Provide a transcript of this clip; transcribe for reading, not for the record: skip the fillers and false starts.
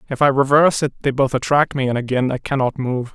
If I reverse it, they both attract me, and again, I cannot move.